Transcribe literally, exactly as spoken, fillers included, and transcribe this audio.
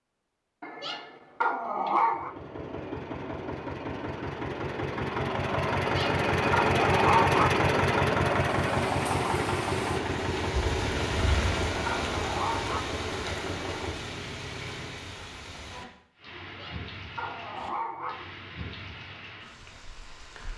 (no speech)